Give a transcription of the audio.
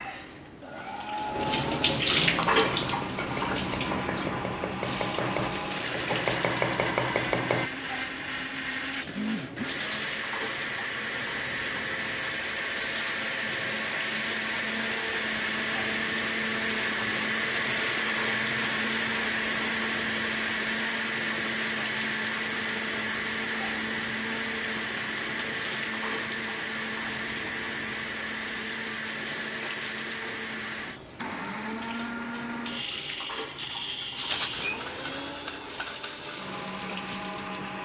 (no speech)